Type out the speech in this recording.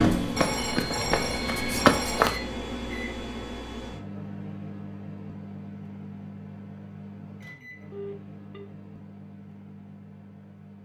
(no speech)